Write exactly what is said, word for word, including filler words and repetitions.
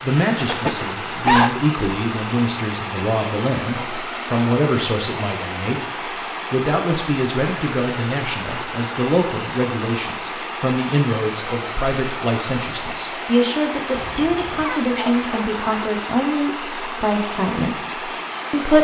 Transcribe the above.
The magistracy, being equally the ministers of the law of the land, from whatever source it might emanate, would doubtless be as ready to guard the national as the local regulations from the inroads of private licentiousness. Be assured that the spirit of contradiction can be conquered only by silence. Put